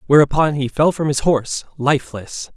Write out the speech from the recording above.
whereupon he fell from his horse, lifeless.